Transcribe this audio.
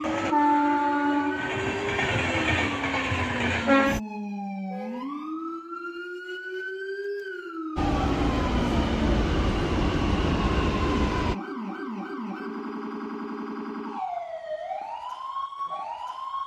(no speech)